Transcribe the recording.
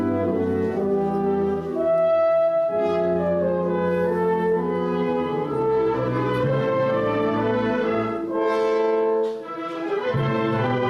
(no speech)